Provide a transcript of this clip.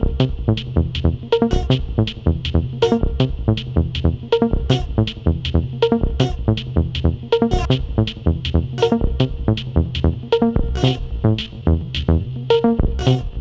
(no speech)